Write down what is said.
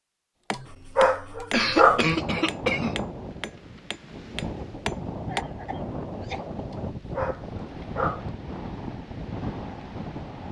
(no speech)